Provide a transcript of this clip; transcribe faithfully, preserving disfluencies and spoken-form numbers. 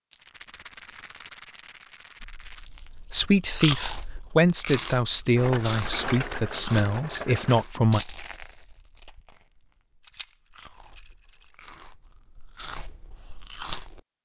Sweet thief, whence didst thou steal thy sweet that smells, if not from my...